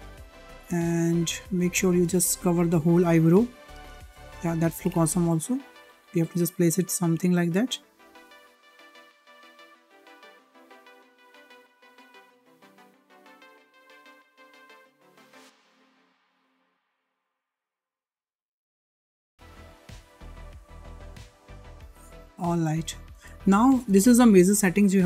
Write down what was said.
and make sure you just cover the whole eyebrow. Yeah, that's look awesome. Also you have to just place it something like that. Alright, now this is the major settings you